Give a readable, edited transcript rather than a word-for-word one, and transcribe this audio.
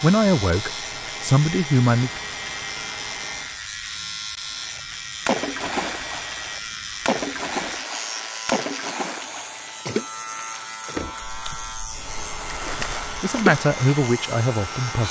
When I awoke, somebody whom I is a matter over which I have often puzzled.